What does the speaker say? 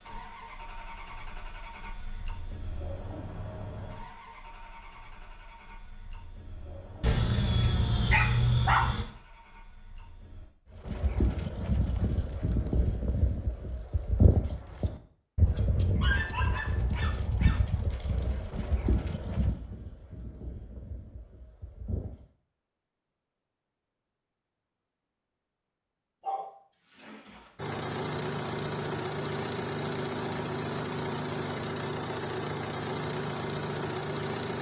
(no speech)